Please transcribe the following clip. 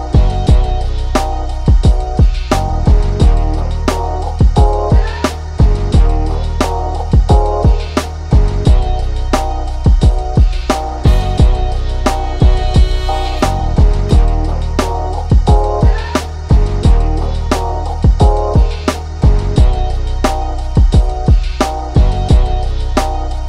(no speech)